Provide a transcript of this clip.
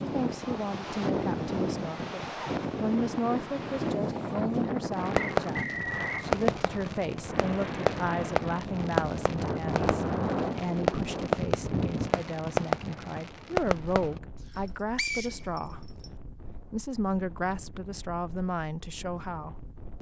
Of course he wanted to make out to Miss Northwick. When Miss Northwick was just flinging herself at Jack, she lifted her face and looked with eyes of laughing malice into Annie's. Annie pushed her face against Idella's neck and cried, "You're a rogue! I grasp at a straw." Mrs. Munger grasped at the straw of the mind to show how.